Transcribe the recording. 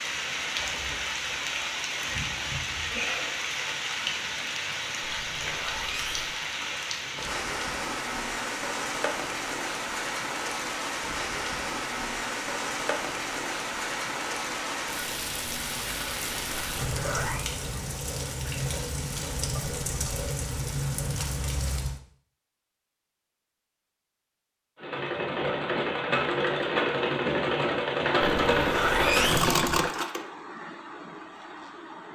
(no speech)